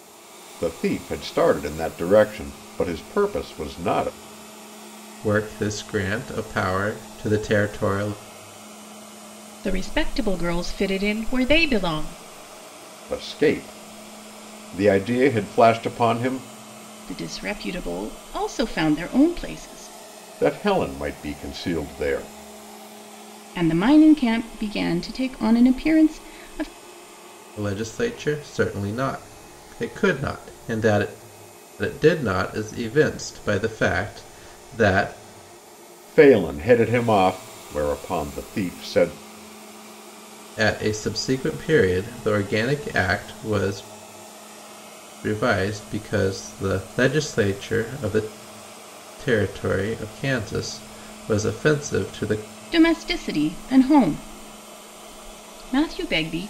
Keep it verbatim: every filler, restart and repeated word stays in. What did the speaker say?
The thief had started in that direction, but his purpose was not. Work this grant of power to the territorial. The respectable girls fitted in where they belong. Escape. The idea had flashed upon him. The disreputable also found their own places. That Helen might be concealed there. And the mining camp began to take on an appearance of... The legislature? Certainly not. It could not, and that it, that it did not is evinced by the fact that... Phelan headed him off, whereupon the thief said... At a subsequent period, the Organic Act was revised because the legislature of the territory of Kansas was offensive to the domesticity and home. Matthew Begbie